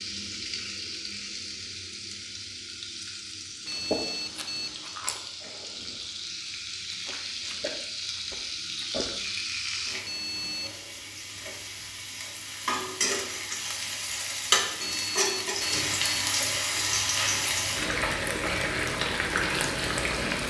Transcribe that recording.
(no speech)